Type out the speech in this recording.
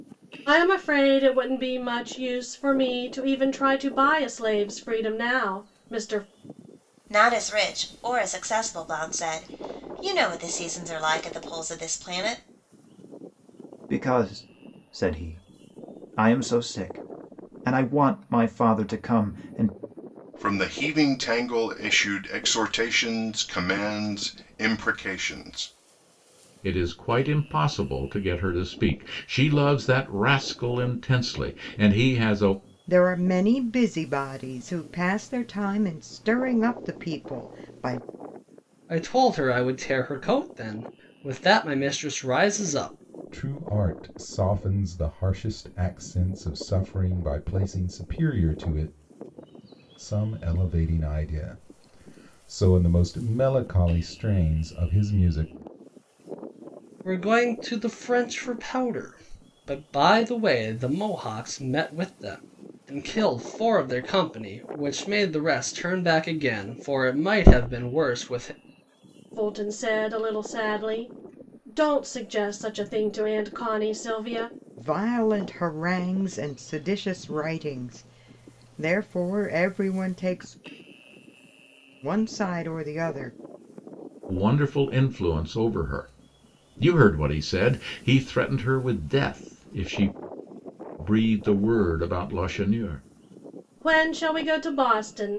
I am afraid it wouldn't be much use for me to even try to buy a slave's freedom now, Mr. Not as rich or as successful, Blount said. You know what the seasons are like at the poles of this planet. Because, said he, I am so sick, and I want my father to come and... From the heaving tangle issued exhortations, commands, imprecations. It is quite impossible to get her to speak. She loves that rascal intensely, and he has a... There are many busybodies who pass their time in stirring up the people by... I told her I would tear her coat then. With that my mistress rises up. True art softens the harshest accents of suffering by placing superior to it some elevating idea. So in the most melancholy strains of his music, we're going to the French for powder. But by the way the Mohawks met with them, and killed 4 of their company, which made the rest turn back again, for it might have been worse with him. Fulton said a little sadly. Don't suggest such a thing to Aunt Connie, Sylvia. Violent harangues and seditious writings. Therefore everyone takes one side or the other. Wonderful influence over her. You heard what he said. He threatened her with death if she breathed a word about Lacheneur. When shall we go to Boston?